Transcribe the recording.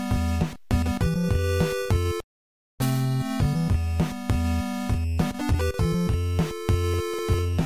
(no speech)